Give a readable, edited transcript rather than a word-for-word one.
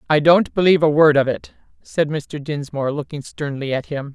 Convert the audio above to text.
"I don't believe a word of it," said Mr. Dinsmore, looking sternly at him.